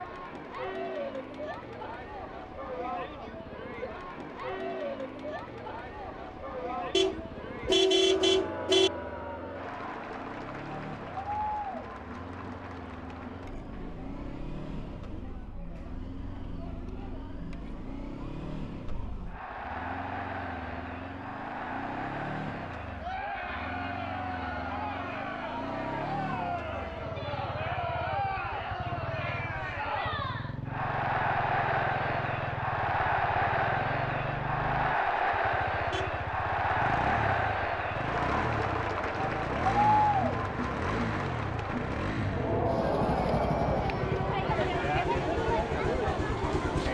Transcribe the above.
(no speech)